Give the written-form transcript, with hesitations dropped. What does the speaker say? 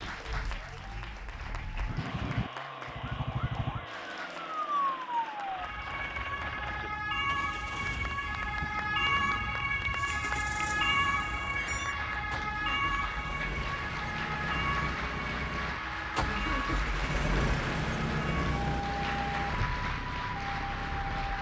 (no speech)